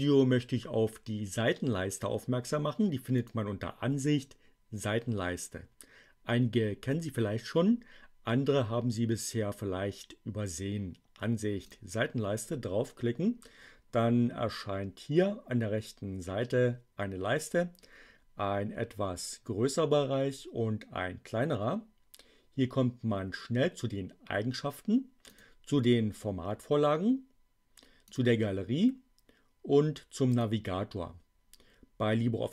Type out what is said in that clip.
Video möchte ich auf die Seitenleiste aufmerksam machen. Die findet man unter Ansicht, Seitenleiste. Einige kennen sie vielleicht schon, andere haben sie bisher vielleicht übersehen. Ansicht, Seitenleiste, draufklicken. Dann erscheint hier an der rechten Seite eine Leiste, ein etwas größerer Bereich und ein kleinerer. Hier kommt man schnell zu den Eigenschaften, zu den Formatvorlagen, zu der Galerie und zum Navigator. Bei LibreOffice